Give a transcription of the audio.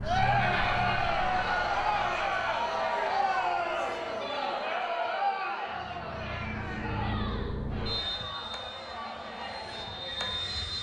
(no speech)